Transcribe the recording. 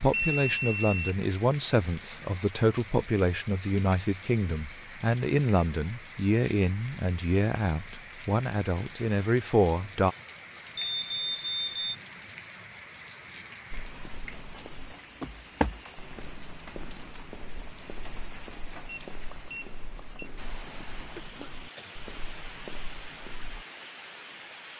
The population of London is 1/7 of the total population of the United Kingdom, and in London, year in and year out, 1 adult in every 4 dies.